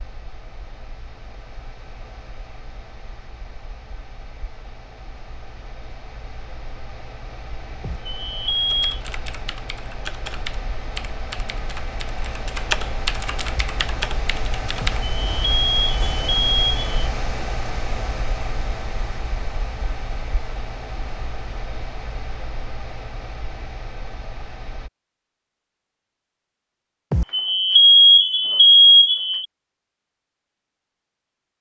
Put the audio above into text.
(no speech)